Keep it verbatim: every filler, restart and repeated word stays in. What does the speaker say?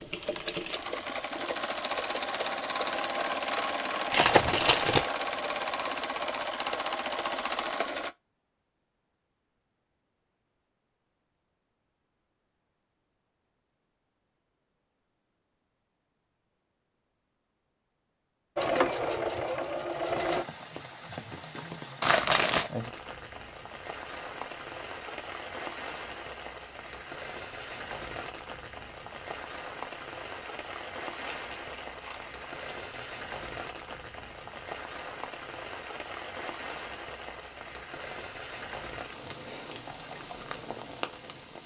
(no speech)